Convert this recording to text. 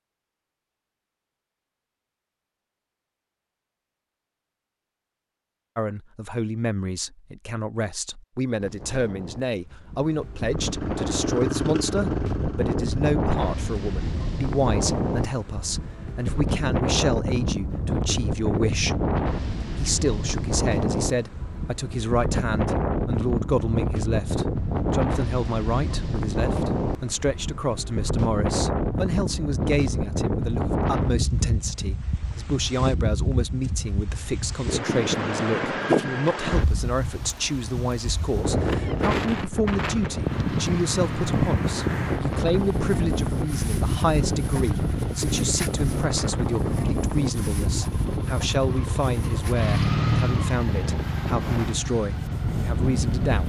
Barren of holy memories, it cannot rest. We men are determined, nay, are we not pledged to destroy this monster? But it is no part for a woman. Be wise and help us, and if we can, we shall aid you to achieve your wish. He still shook his head as he said, I took his right hand, and Lord Godalming his left. Jonathan held my right with his left, and stretched across to Mr. Morris. Van Helsing was gazing at him with a look of utmost intensity, his bushy eyebrows almost meeting with the fixed concentration of his look. If you will not help us in our effort to choose the wisest course, how can you perform the duty which you yourself put upon us? You claim the privilege of reason in the highest degree, and since you seek to impress us with your complete reasonableness, how shall we find his where, and having found it, how can we destroy? We have reason to doubt.